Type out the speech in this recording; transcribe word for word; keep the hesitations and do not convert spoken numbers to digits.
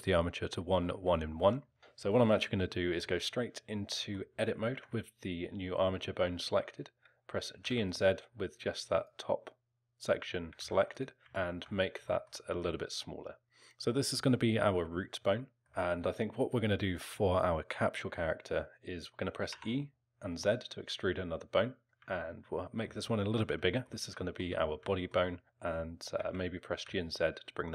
the armature to one, one in one. So what I'm actually going to do is go straight into edit mode with the new armature bone selected, press G and Z with just that top section selected, and make that a little bit smaller. So this is going to be our root bone, and I think what we're going to do for our capsule character is we're going to press E and Z to extrude another bone, and we'll make this one a little bit bigger. This is going to be our body bone, and uh, maybe press G and Z to bring